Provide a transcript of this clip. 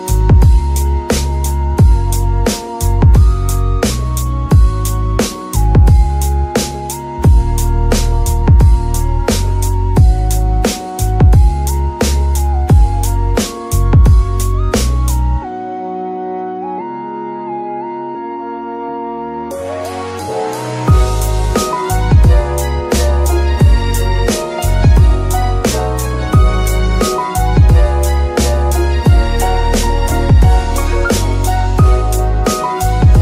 (no speech)